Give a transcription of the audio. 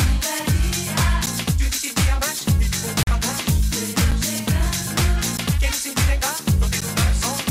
(no speech)